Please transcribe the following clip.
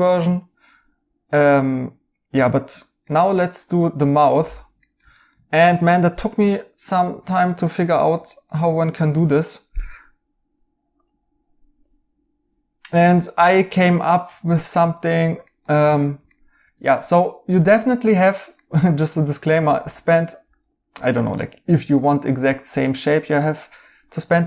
version. Yeah, but now let's do the mouth. And man, that took me some time to figure out how one can do this. And I came up with something, yeah, so you definitely have, just a disclaimer, spend, I don't know, like if you want exact same shape, you have to spend